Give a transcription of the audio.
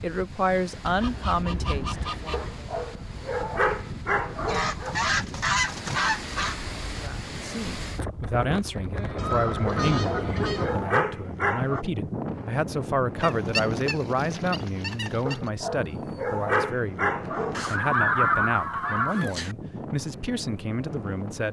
It requires uncommon taste. Without answering him, for I was more angry than I ought to have been, I repeated. I had so far recovered that I was able to rise about noon and go into my study, though I was very weak, and had not yet been out, when one morning Mrs. Pearson came into the room and said,